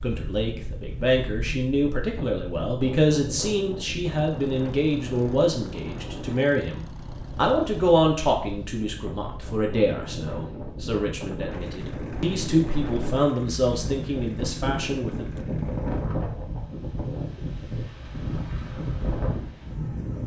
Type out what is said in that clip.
Gunter Blake, the big banker, she knew particularly well because it seemed she had been engaged or was engaged to marry him. "I want to go on talking to Miss Grammont for a day or so," Sir Richmond admitted. These two people found themselves thinking in this fashion with